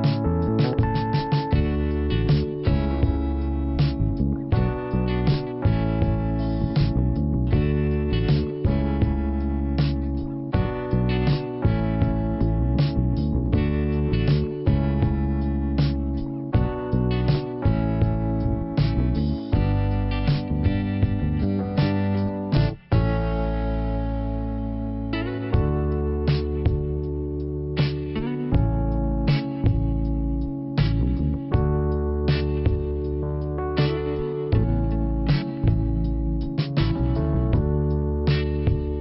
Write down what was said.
(no speech)